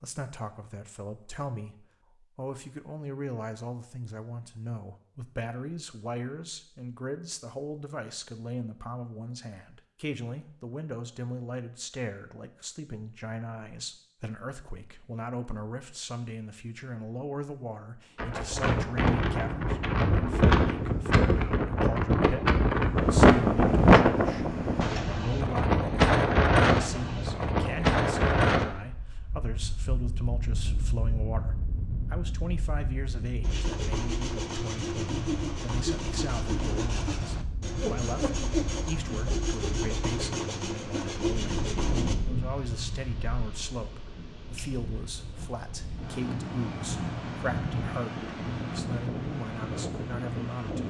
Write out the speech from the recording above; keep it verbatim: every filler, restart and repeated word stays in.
Let's not talk of that, Philip. Tell me. Oh, if you could only realize all the things I want to know. With batteries, wires, and grids, the whole device could lay in the palm of one's hand. Occasionally, the windows dimly lighted stared like sleeping giant eyes. That an earthquake will not open a rift someday in the future and lower the water into subterranean caverns and finally conform a cauldron pit and see a little seas, canyons dry, others filled with tumultuous flowing water. I was twenty-five years of age that May twenty twenty, when they sent me south into the wilderness. When I left, eastward toward the Great Basin, there was always a steady downward slope. The field was flat, caked ooze, cracked and hardened, so that a moonlight on us could not have amounted to